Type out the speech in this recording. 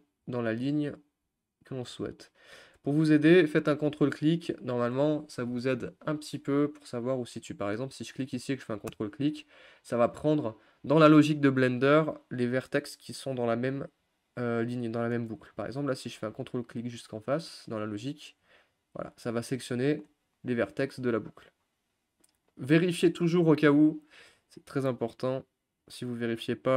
dans la ligne que l'on souhaite. Pour vous aider, faites un contrôle-clic. Normalement, ça vous aide un petit peu pour savoir où situe. Par exemple, si je clique ici et que je fais un contrôle-clic, ça va prendre, dans la logique de Blender, les vertex qui sont dans la même ligne, dans la même boucle. Par exemple, là, si je fais un contrôle-clic jusqu'en face, dans la logique, voilà, ça va sélectionner les vertex de la boucle. Vérifiez toujours au cas où, c'est très important. Si vous ne vérifiez pas,